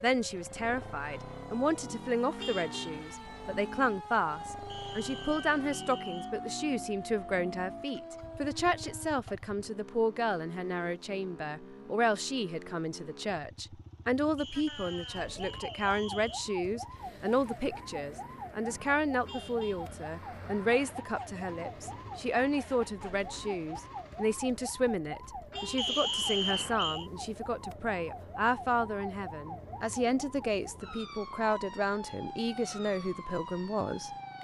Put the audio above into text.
Then she was terrified and wanted to fling off the red shoes, but they clung fast, and she pulled down her stockings, but the shoes seemed to have grown to her feet. For the church itself had come to the poor girl in her narrow chamber, or else she had come into the church. And all the people in the church looked at Karen's red shoes and all the pictures, and as Karen knelt before the altar and raised the cup to her lips, she only thought of the red shoes, and they seemed to swim in it, and she forgot to sing her psalm, and she forgot to pray, "Our Father in heaven." As he entered the gates, the people crowded round him, eager to know who the pilgrim was.